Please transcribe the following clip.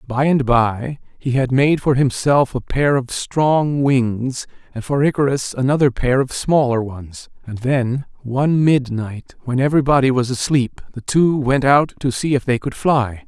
By and by he had made for himself a pair of strong wings, and for Icarus another pair of smaller ones. And then, one midnight, when everybody was asleep, the two went out to see if they could fly.